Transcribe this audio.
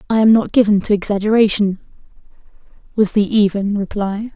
"I am not given to exaggeration," was the even reply.